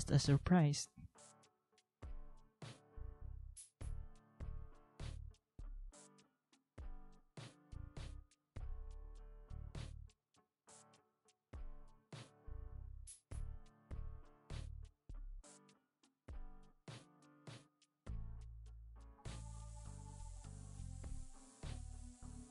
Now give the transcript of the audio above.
a surprise.